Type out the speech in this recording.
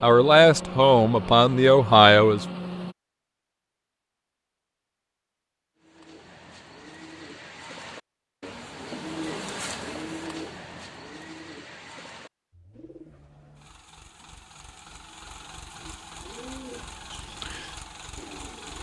Our last home upon the Ohio is